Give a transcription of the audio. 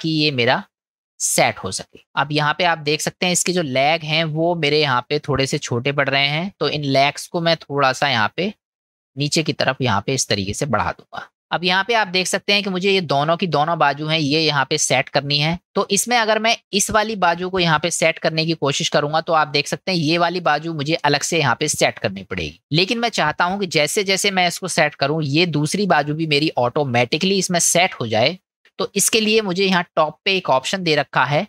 ताकि ये मेरा सेट हो सके। अब यहाँ पे आप देख सकते हैं इसके जो लेग हैं वो मेरे यहाँ पे थोड़े से छोटे पड़ रहे हैं, तो इन लेग्स को मैं थोड़ा सा यहाँ पे नीचे की तरफ यहाँ पे इस तरीके से बढ़ा दूंगा। अब यहाँ पे आप देख सकते हैं कि मुझे ये दोनों की दोनों बाजू हैं ये यहाँ पे सेट करनी है। तो इसमें अगर मैं इस वाली बाजू को यहाँ पे सेट करने की कोशिश करूंगा तो आप देख सकते हैं ये वाली बाजू मुझे अलग से यहाँ पे सेट करनी पड़ेगी। लेकिन मैं चाहता हूँ कि जैसे जैसे मैं इसको सेट करूँ ये दूसरी बाजू भी मेरी ऑटोमेटिकली इसमें सेट हो जाए। तो इसके लिए मुझे यहाँ टॉप पे एक ऑप्शन दे रखा है